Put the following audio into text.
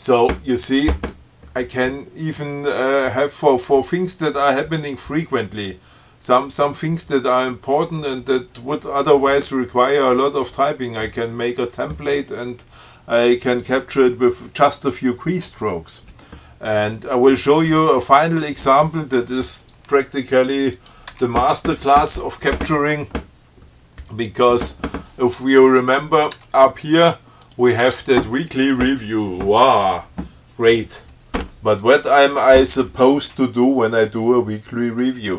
So you see, I can even have for things that are happening frequently, some things that are important and that would otherwise require a lot of typing. I can make a template and I can capture it with just a few keystrokes. And I will show you a final example that is practically the master class of capturing, because if you remember up here we have that weekly review. Wow, great. But what am I supposed to do when I do a weekly review?